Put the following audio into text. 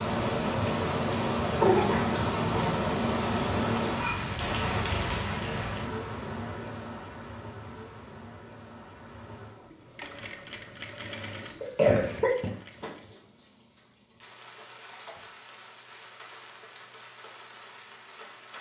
(no speech)